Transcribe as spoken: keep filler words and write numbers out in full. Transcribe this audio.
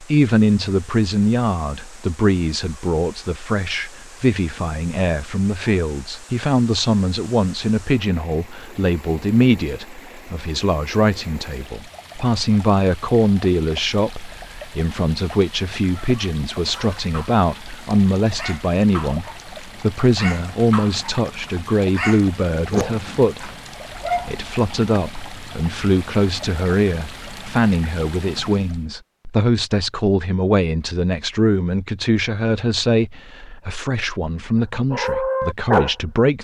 Even into the prison yard, the breeze had brought the fresh, vivifying air from the fields. He found the summons at once in a pigeonhole labelled immediate of his large writing table. Passing by a corn dealer's shop, in front of which a few pigeons were strutting about, unmolested by anyone, the prisoner almost touched a grey-blue bird with her foot. It fluttered up and flew close to her ear, fanning her with its wings. The hostess called him away into the next room, and Katusha heard her say, "A fresh one from the country." The courage to break